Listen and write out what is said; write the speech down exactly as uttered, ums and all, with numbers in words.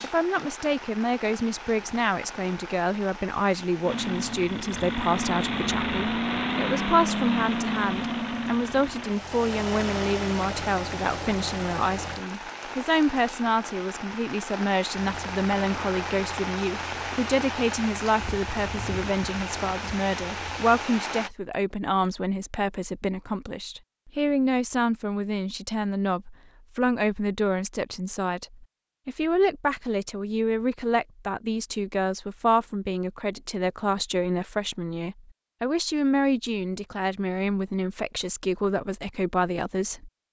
"If I'm not mistaken, there goes Miss Briggs now," exclaimed a girl who had been idly watching the students as they passed out of the chapel. It was passed from hand to hand, and resulted in four young women leaving Martell's without finishing their ice cream. His own personality was completely submerged in that of the melancholy ghost-ridden youth, who, dedicating his life to the purpose of avenging his father's murder, welcomed death with open arms when his purpose had been accomplished. Hearing no sound from within, she turned the knob, flung open the door, and stepped inside. If you will look back a little, you will recollect that these two girls were far from being a credit to their class during their freshman year. "I wish you a merry June," declared Miriam with an infectious giggle that was echoed by the others.